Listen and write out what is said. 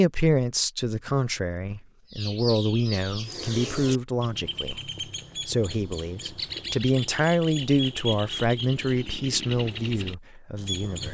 appearance to the contrary in the world we know can be proved logically, so he believes, to be entirely due to our fragmentary piecemeal view of the universe.